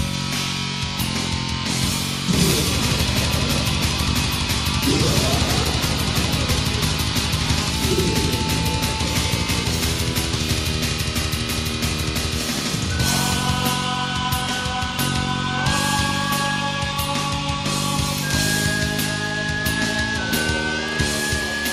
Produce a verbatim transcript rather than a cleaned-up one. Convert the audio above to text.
(no speech)